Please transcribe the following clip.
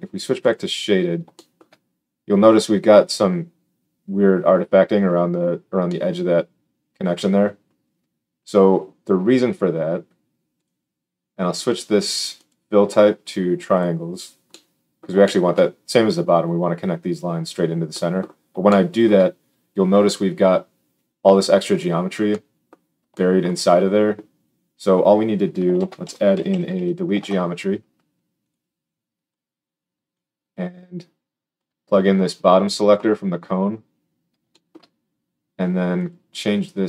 if we switch back to shaded, you'll notice we've got some weird artifacting around the edge of that connection there. So the reason for that, and I'll switch this fill type to triangles, because we actually want that, same as the bottom, we want to connect these lines straight into the center. But when I do that, you'll notice we've got all this extra geometry buried inside of there. So all we need to do, let's add in a delete geometry and plug in this bottom selector from the cone, and then change this